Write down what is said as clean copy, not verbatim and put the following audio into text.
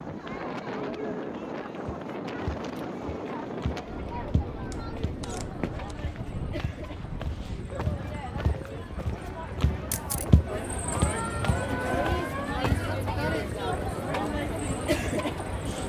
(no speech)